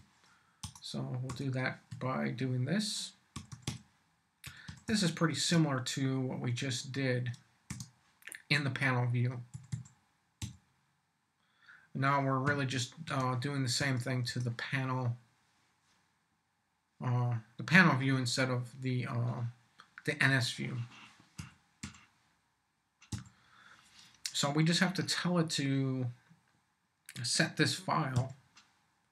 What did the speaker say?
So we'll do that by doing this. This is pretty similar to what we just did in the panel view. Now we're really just doing the same thing to the panel view instead of the NS view. So we just have to tell it to set this file